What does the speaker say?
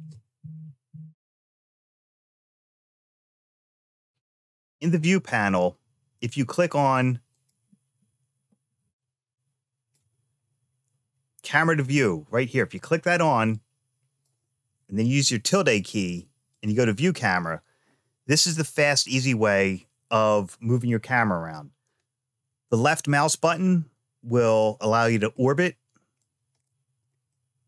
In the View panel, if you click on Camera to View right here, if you click that on and then use your tilde key and you go to View Camera, this is the fast, easy way of moving your camera around. The left mouse button will allow you to orbit.